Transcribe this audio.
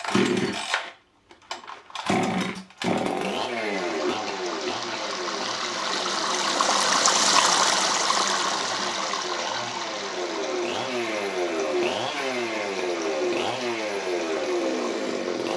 (no speech)